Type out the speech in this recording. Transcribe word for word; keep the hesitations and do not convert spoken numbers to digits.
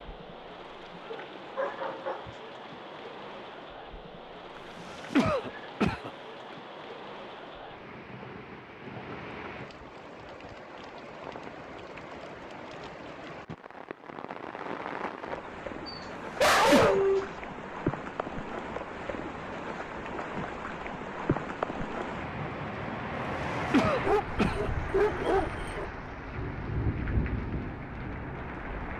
(no speech)